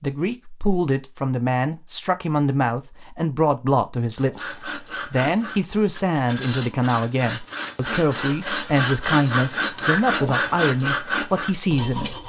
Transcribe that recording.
The Greek pulled it from the man, struck him on the mouth, and brought blood to his lips. Then he threw sand into the canal again. Carefully and with kindness, though not without irony, what he sees in it.